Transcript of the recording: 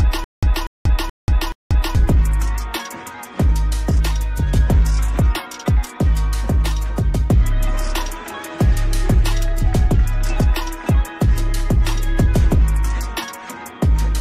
(no speech)